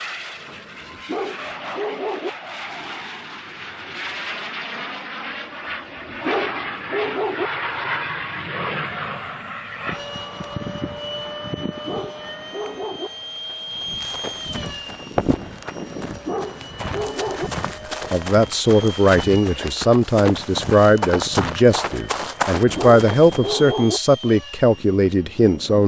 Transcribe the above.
Of that sort of writing which is sometimes described as suggestive, and which by the help of certain subtly calculated hints only